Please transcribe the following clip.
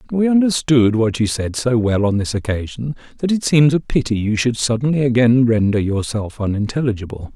We understood what you said so well on this occasion that it seems a pity you should suddenly again render yourself unintelligible.